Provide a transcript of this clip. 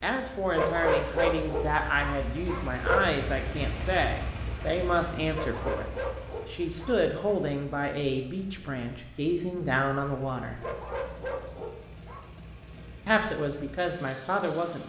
As for as hiding that I had used my eyes, I can't say. They must answer for it." She stood holding by a beech branch, gazing down on the water. "Perhaps it was because my father wasn't